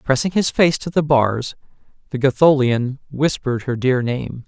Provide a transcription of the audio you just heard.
Pressing his face to the bars, the Gatholian whispered her dear name.